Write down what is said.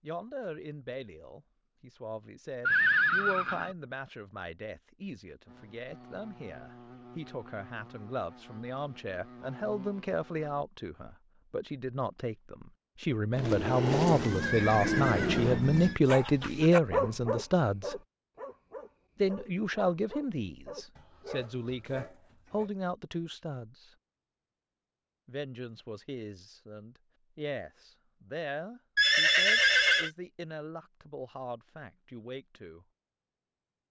"Yonder in Balliol," he suavely said, "you will find the matter of my death easier to forget than here." He took her hat and gloves from the armchair, and held them carefully out to her, but she did not take them. She remembered how marvellously last night she had manipulated the earrings and the studs. "Then you shall give him these," said Zuleika, holding out the 2 studs. Vengeance was his, and yes, there, she said, is the ineluctable hard fact you wake to.